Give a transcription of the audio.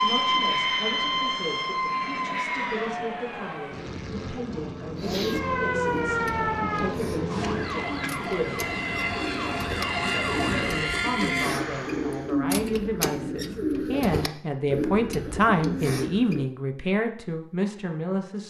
Nautilus currently confirmed that the future stability of the planet depended on those places capable of detecting good. A variety of devices, and at the appointed time in the evening repaired to Mr. Millis's